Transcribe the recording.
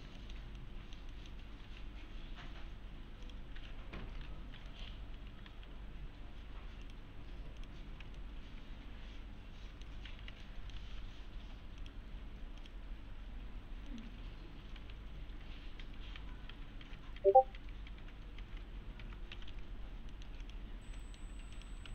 (no speech)